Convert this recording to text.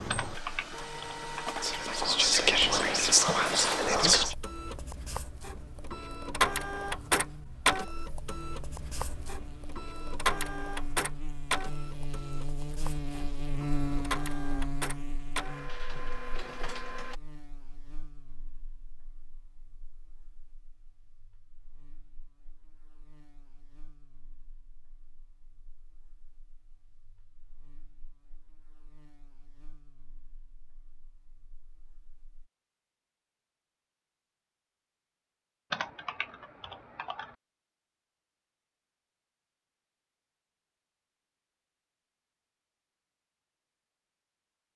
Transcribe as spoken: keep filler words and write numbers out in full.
(no speech)